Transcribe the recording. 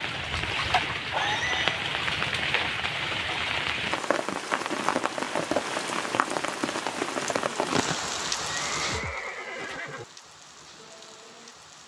(no speech)